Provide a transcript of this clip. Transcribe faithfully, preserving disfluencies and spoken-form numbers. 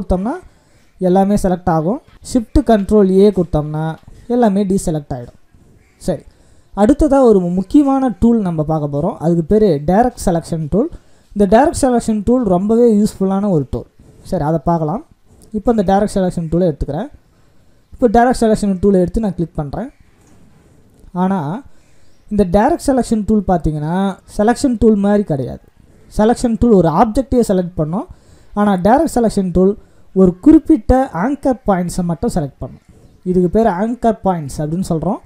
கொடுத்தோம்னா எல்லாமே செலக்ட் ஆகும். ஷிஃப்ட் கண்ட்ரோல் ஏ கொடுத்தோம்னா எல்லாமே டீசெலக்ட் ஆகிடும். சரி, அடுத்ததாக ஒரு முக்கியமான டூல் நம்ம பார்க்க போகிறோம். அதுக்கு பேர் டைரக்ட் செலெக்ஷன் டூல். இந்த டைரக்ட் செலெக்ஷன் டூல் ரொம்பவே யூஸ்ஃபுல்லான ஒரு டூல். சரி, அதை பார்க்கலாம். இப்போ இந்த டைரக்ட் செலெக்ஷன் டூலை எடுத்துக்கிறேன். இப்போ டைரக்ட் செலெக்ஷன் டூலை எடுத்து நான் கிளிக் பண்ணுறேன். ஆனால் இந்த டைரக்ட் செலெக்ஷன் டூல் பார்த்தீங்கன்னா செலெக்ஷன் டூல் மாதிரி கிடையாது. செலெக்ஷன் டூல் ஒரு ஆப்ஜெக்டையே செலக்ட் பண்ணோம். ஆனால் டைரக்ட் செலெக்ஷன் டூல் ஒரு குறிப்பிட்ட ஆங்கர் பாயிண்ட்ஸை மட்டும் செலக்ட் பண்ணும். இதுக்கு பேர் ஆங்கர் பாயிண்ட்ஸ் அப்படின்னு சொல்கிறோம்.